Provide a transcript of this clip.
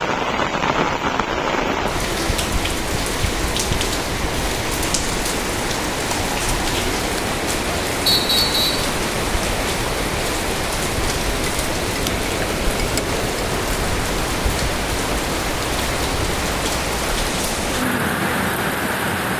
(no speech)